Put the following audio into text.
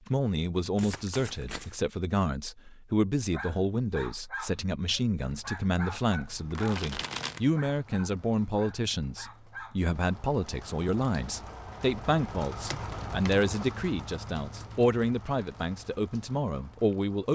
Smolny was almost deserted, except for the guards, who were busy at the hall windows, setting up machine guns to command the flanks of the building. You Americans are born politicians. You have had politics all your lives. State bank vaults. And there is a decree just out, ordering the private banks to open tomorrow, or we will